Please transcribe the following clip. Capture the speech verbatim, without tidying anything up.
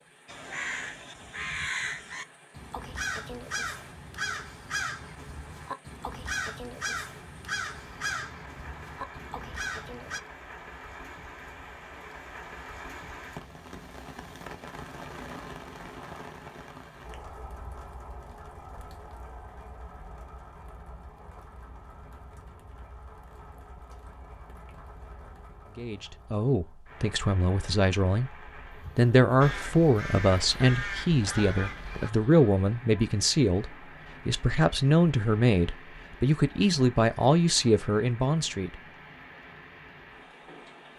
Okay, I can do this. Uh, okay, I can do this. Uh, okay, I can do this. Engaged. Oh, thinks Twemlow with his eyes rolling. Then there are four of us, and he's the other. If the real woman may be concealed, is perhaps known to her maid, but you could easily buy all you see of her in Bond Street.